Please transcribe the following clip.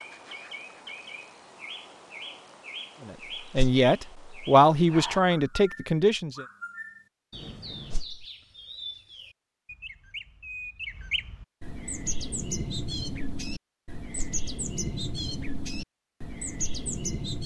And yet, while he was trying to take the conditions in,